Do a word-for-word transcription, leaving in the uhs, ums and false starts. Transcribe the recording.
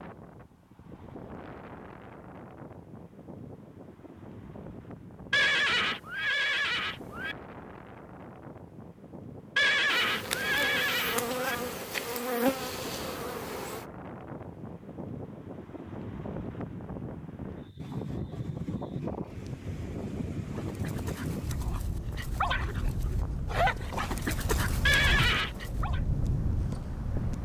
(no speech)